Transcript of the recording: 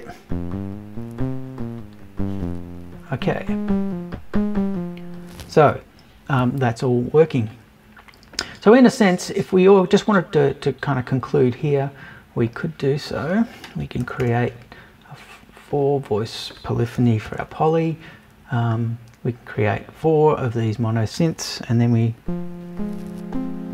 Okay, so that's all working. So in a sense, if we all just wanted to kind of conclude here, we could do so. We can create a 4-voice polyphony for our poly. We can create 4 of these monosynths, and then we